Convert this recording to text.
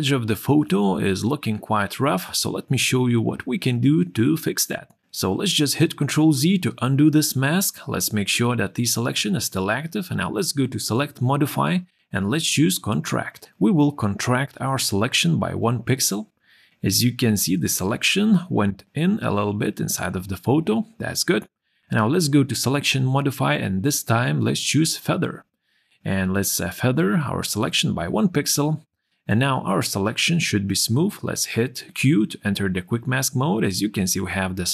The edge of the photo is looking quite rough, so let me show you what we can do to fix that. So let's just hit Ctrl-Z to undo this mask. Let's make sure that the selection is still active, and now let's go to Select Modify and let's choose Contract. We will contract our selection by 1 pixel. As you can see, the selection went in a little bit inside of the photo. That's good. Now let's go to Selection Modify, and this time let's choose Feather. And let's feather our selection by 1 pixel. And now our selection should be smooth. Let's hit Q to enter the quick mask mode. As you can see, we have this